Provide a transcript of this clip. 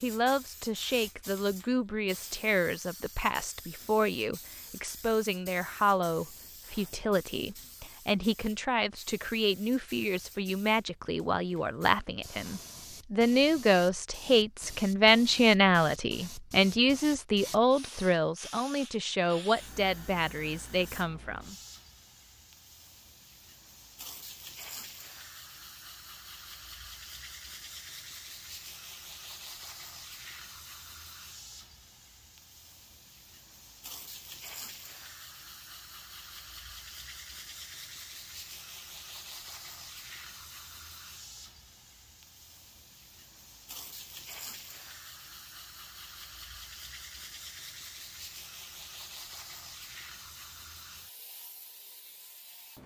He loves to shake the lugubrious terrors of the past before you, exposing their hollow futility, and he contrives to create new fears for you magically while you are laughing at him. The new ghost hates conventionality and uses the old thrills only to show what dead batteries they come from.